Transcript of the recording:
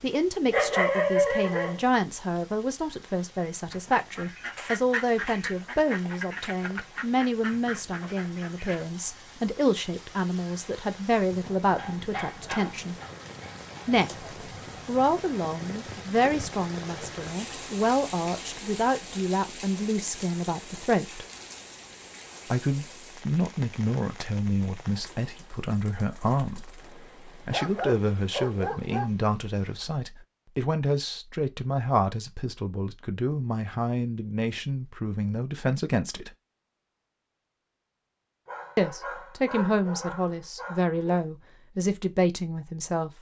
The intermixture of these canine giants, however, was not at first very satisfactory, as although plenty of bone was obtained, many were most ungainly in appearance, and ill-shaped animals that had very little about them to attract attention. NECK rather long, very strong and muscular, well arched, without dewlap, and loose skin about the throat. I could not make Nora tell me what Miss Etty put under her arm. As she looked over her shoulder at me and darted out of sight, it went as straight to my heart as a pistol bullet could do, my high indignation proving no defence against it. "Yes, take him home," said Hollis, very low, as if debating with himself.